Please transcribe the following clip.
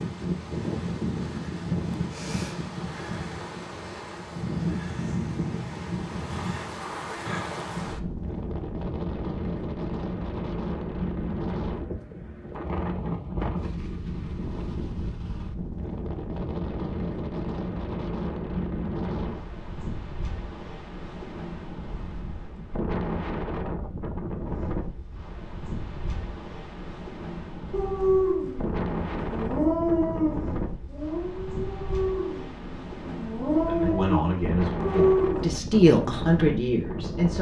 Then they went on again as before. To steal 100 years. And so